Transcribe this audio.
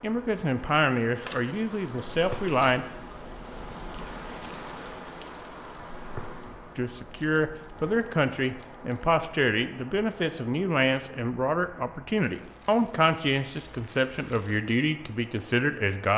Immigrants and pioneers are usually the self-reliant to secure for their country and posterity the benefits of new lands and broader opportunity. Own conscientious conception of your duty to be considered as God